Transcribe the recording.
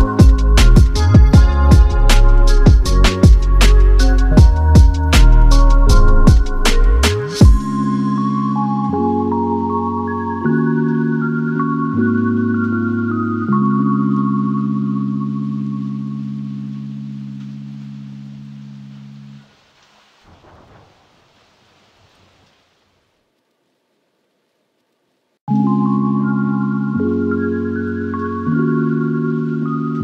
(no speech)